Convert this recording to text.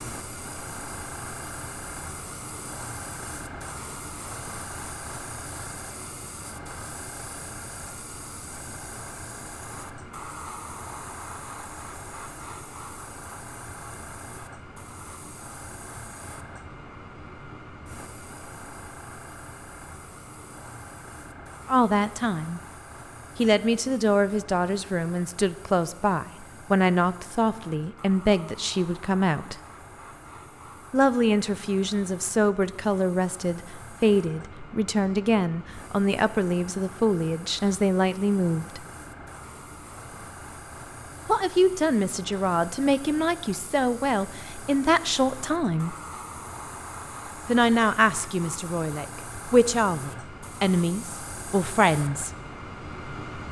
All that time, he led me to the door of his daughter's room and stood close by when I knocked softly and begged that she would come out. Lovely interfusions of sobered color rested, faded, returned again on the upper leaves of the foliage as they lightly moved. "What have you done, Mr. Gerard, to make him like you so well in that short time?" "Then I now ask you, Mr. Roylake, which are we, enemies or friends?"